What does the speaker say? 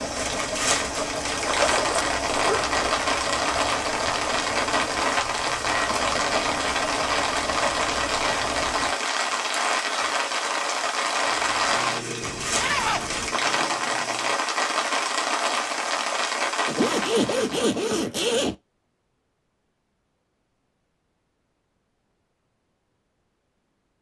(no speech)